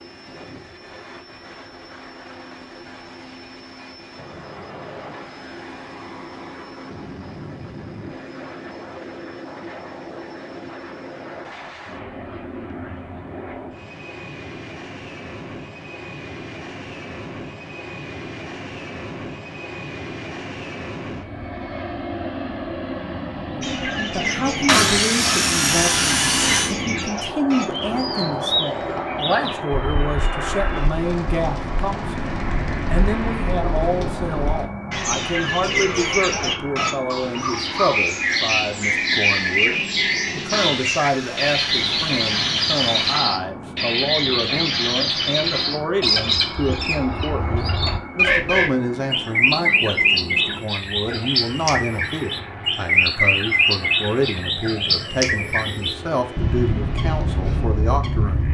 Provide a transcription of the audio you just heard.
But how can you believe that you if you continued acting this way? The last order was to shut the main gas topside, and then we had all sail off. I can hardly divert the poor fellow and his trouble, sighed Mr. Cornwood. The colonel decided to ask his friend, Colonel Ives, a lawyer of influence and a Floridian, to attend court with him. Mr. Bowman is answering my question, Mr. Cornwood, and he will not interfere. I interposed, for the Floridian appeared to have taken upon himself the duty of counsel for the octoroon.